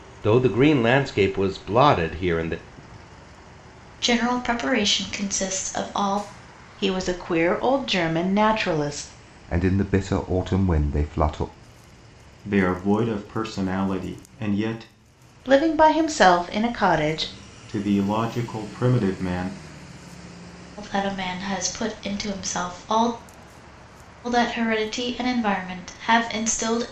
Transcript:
though the green landscape was blotted here and there. General preparation consists of all. He was a queer old German naturalist. And in the bitter autumn wind they flutter. They are void of personality, and yet, living by himself in a cottage, to the illogical primitive man, that a man has put into himself all that heredity and environment have instilled